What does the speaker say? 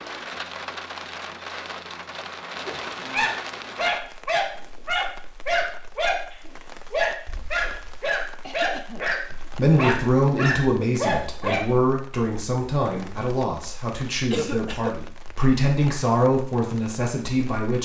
Men were thrown into amazement and were, during some time, at a loss how to choose their party, pretending sorrow for the necessity by which